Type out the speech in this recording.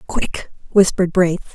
"Quick," whispered Braith.